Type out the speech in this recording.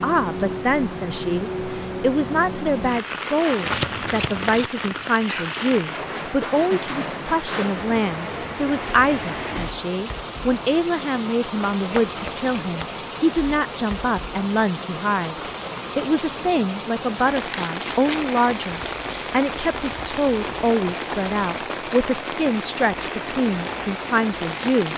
Ah, but then, says she, it was not to their bad souls that the vices and crimes were due, but only to this question of land. There was Isaac, says she, when Abraham laid him on the wood to kill him, he did not jump up and run to hide. It was a thing like a butterfly, only larger, and it kept its toes always spread out, with a skin stretched between. Then crimes were due.